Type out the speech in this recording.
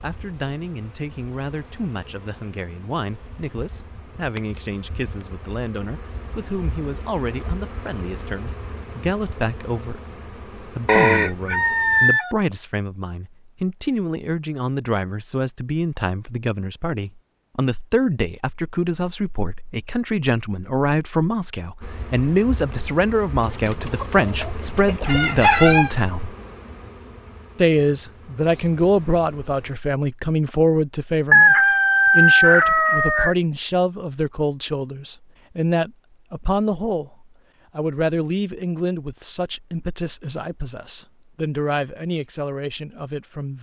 After dining and taking rather too much of the Hungarian wine, Nicholas, having exchanged kisses with the landowner, with whom he was already on the friendliest terms, galloped back over the Bonneville road in the brightest frame of mind, continually urging on the driver so as to be in time for the governor's party. On the third day after Kutuzov's report, a country gentleman arrived from Moscow, and news of the surrender of Moscow to the French spread through the whole town. Say is that I can go abroad without your family coming forward to favor me, in short, with a parting shove of their cold shoulders, and that, upon the whole, I would rather leave England with such impetus as I possess, than derive any acceleration of it from